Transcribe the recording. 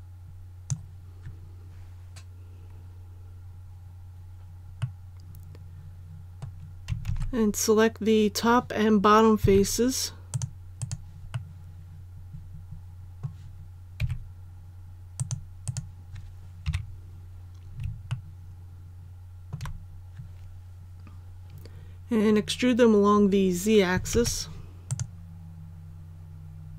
And select the top and bottom faces. And extrude them along the Z-axis.